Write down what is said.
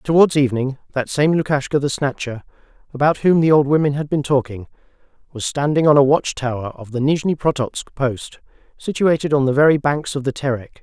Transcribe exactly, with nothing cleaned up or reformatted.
Towards evening, that same Lukashka the Snatcher, about whom the old women had been talking, was standing on a watchtower of the Nizhny Prototsk post, situated on the very banks of the Terek,